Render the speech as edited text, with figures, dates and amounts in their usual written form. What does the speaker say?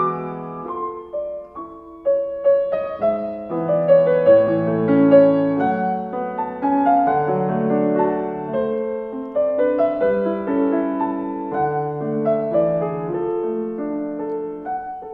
(no speech)